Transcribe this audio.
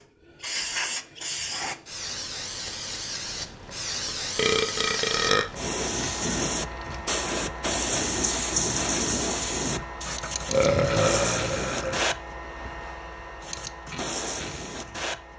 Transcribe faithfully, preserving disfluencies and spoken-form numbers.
Uh...